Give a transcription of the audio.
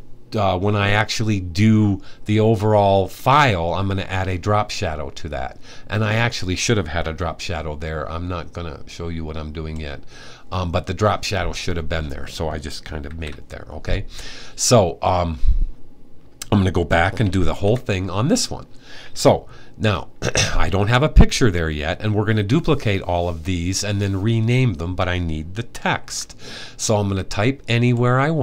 when I actually do the overall file, I'm going to add a drop shadow to that. And I actually should have had a drop shadow there. I'm not going to show you what I'm doing yet. But the drop shadow should have been there. So I just kind of made it there. Okay. So I'm going to go back and do the whole thing on this one. So now I don't have a picture there yet, and we're going to duplicate all of these and then rename them, but I need the text. So I'm going to type anywhere I want.